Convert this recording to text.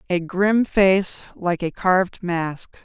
a grim face like a carved mask.